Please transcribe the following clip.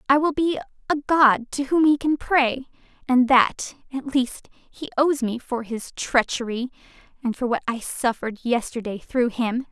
I will be a god to whom he can pray, and that, at least, he owes me for his treachery, and for what I suffered yesterday through him.